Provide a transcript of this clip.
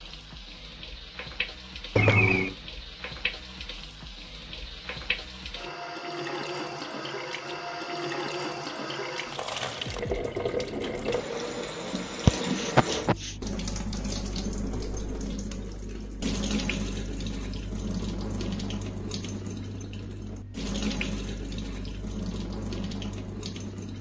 (no speech)